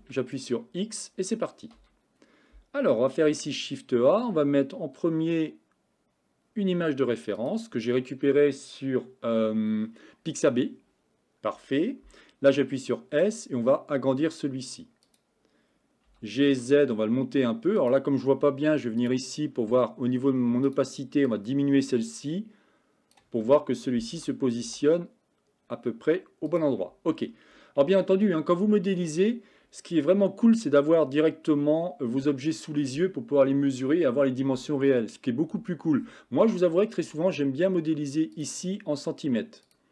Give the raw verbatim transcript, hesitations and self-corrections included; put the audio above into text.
J'appuie sur X et c'est parti. Alors, on va faire ici Shift A. On va mettre en premier une image de référence que j'ai récupérée sur euh, Pixabay. Parfait. Là, j'appuie sur S et on va agrandir celui-ci. G Z, on va le monter un peu. Alors là, comme je ne vois pas bien, je vais venir ici pour voir au niveau de mon opacité. On va diminuer celle-ci pour voir que celui-ci se positionne à peu près au bon endroit. Ok. Alors bien entendu, hein, quand vous modélisez, ce qui est vraiment cool, c'est d'avoir directement vos objets sous les yeux pour pouvoir les mesurer et avoir les dimensions réelles, ce qui est beaucoup plus cool. Moi, je vous avouerai que très souvent, j'aime bien modéliser ici en centimètres.